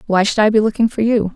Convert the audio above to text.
Why should I be looking for you?